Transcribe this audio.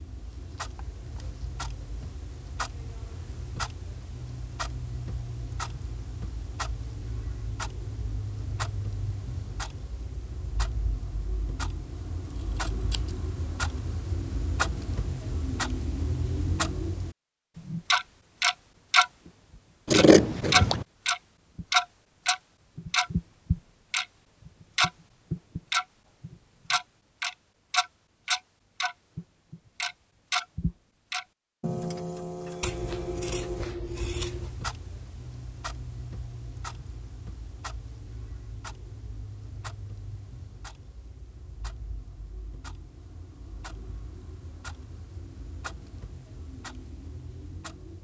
(no speech)